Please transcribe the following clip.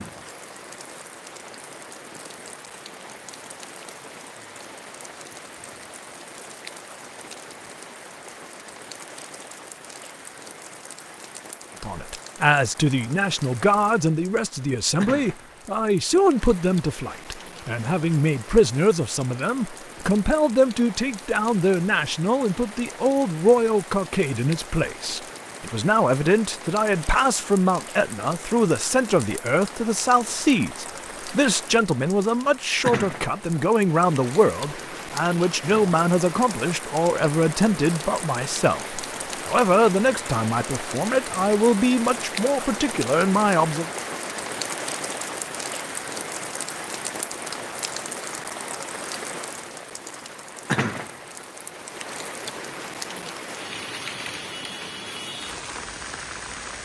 As to the National Guards and the rest of the assembly, I soon put them to flight, and having made prisoners of some of them, compelled them to take down their national and put the old royal cockade in its place. It was now evident that I had passed from Mount Etna through the center of the earth to the South Seas. This, gentlemen, was a much shorter cut than going round the world, and which no man has accomplished or ever attempted but myself. However, the next time I perform it, I will be much more particular in my observation.